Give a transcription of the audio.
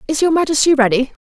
Is your Majesty ready?